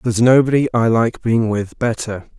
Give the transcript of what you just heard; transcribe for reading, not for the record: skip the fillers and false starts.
There's nobody I like being with better.